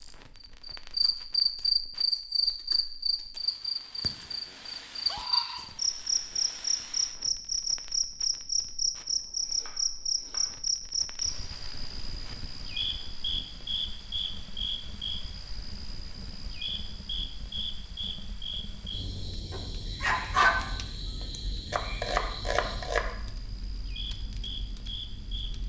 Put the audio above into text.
(no speech)